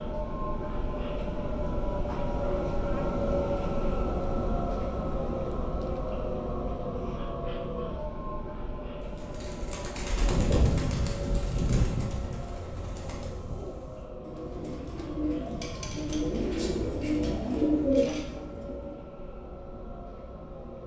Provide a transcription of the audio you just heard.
(no speech)